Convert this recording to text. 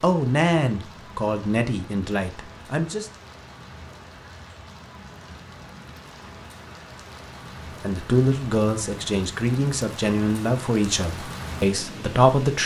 "Oh, Nan," called Nettie in delight. And the two little girls exchanged greetings of genuine love for each other. The top of the